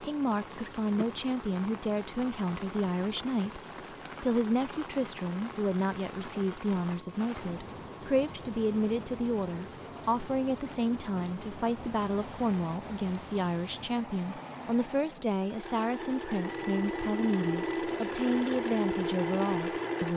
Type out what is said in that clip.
King Mark could find no champion who dared to encounter the Irish knight, till his nephew Tristram, who had not yet received the honors of knighthood, craved to be admitted to the order, offering at the same time to fight the battle of Cornwall against the Irish champion. On the first day a Saracen prince named Palamedes obtained the advantage over all.